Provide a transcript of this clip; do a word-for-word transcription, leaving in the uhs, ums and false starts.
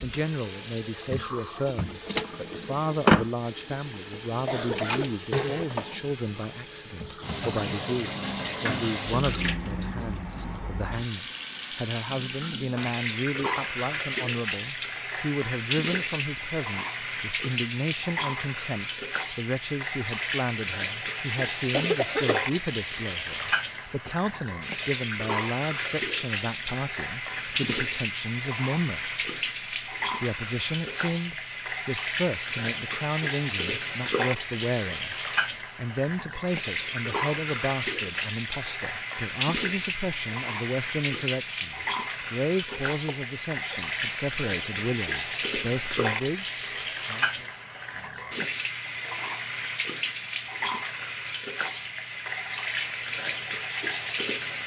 In general, it may be safely affirmed that the father of a large family would rather be bereaved of all his children by accident or by disease, than lose one of them by the hands of the hangman. Had her husband been a man really upright and honourable, he would have driven from his presence, with indignation and contempt, the wretches who had slandered her. He had seen the still deeper displeasure, the countenance given by a large section of that party to the pretensions of Monmouth. The opposition, it seemed, wished first to make the crown of England not worth the wearing, and then to place us on the head of a bastard and impostor, till after the suppression of the Western insurrection, grave causes of dissension had separated William both from Whigs and Tories.